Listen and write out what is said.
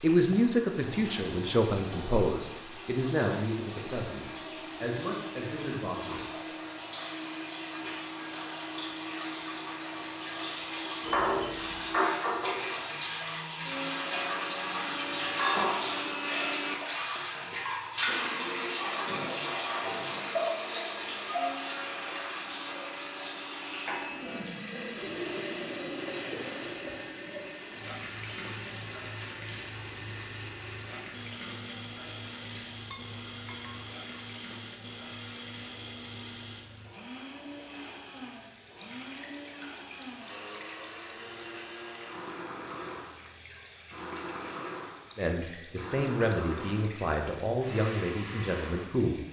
It was music of the future when Chopin composed. It is now music of the present. As much as Richard Wagner. And the same remedy being applied to all young ladies and gentlemen who,